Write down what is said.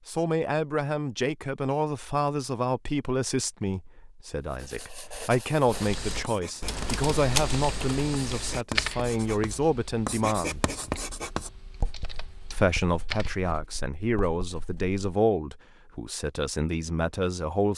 So may Abraham, Jacob, and all the fathers of our people assist me, said Isaac. I cannot make the choice, because I have not the means of satisfying your exorbitant demands. Fashion of patriarchs and heroes of the days of old, who set us in these matters a whole